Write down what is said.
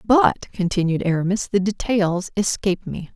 But, continued Aramis, the details escape me.